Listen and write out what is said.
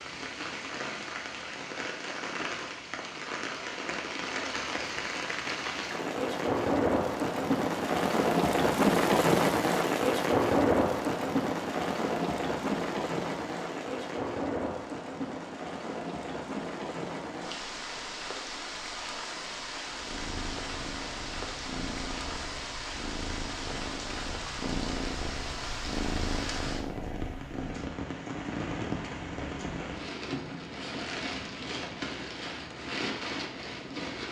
(no speech)